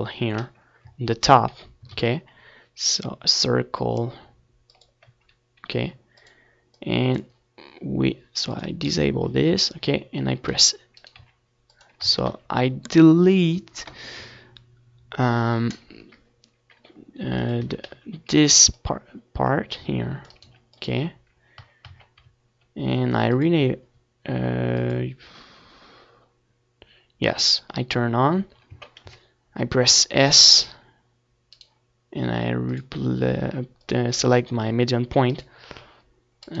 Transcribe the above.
here in the top. Okay, so a circle. Okay, and so I disable this. Okay, and I press it. So I delete this part here. Okay, and I rename. Yes, I turn on. I press S, and I select my median point.